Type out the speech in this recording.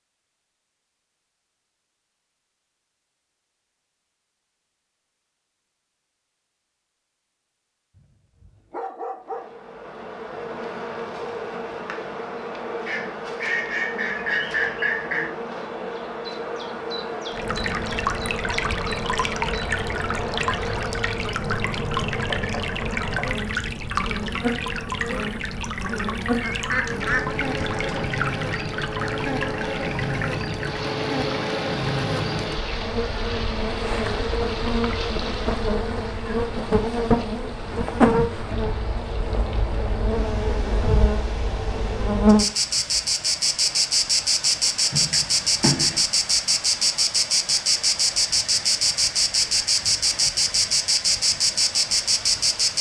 (no speech)